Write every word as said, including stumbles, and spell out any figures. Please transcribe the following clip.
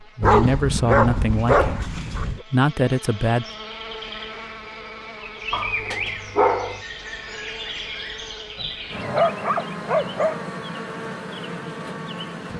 I never saw nothing like it. Not that it's a bad...